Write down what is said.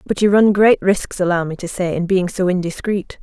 But you run great risks, allow me to say, in being so indiscreet.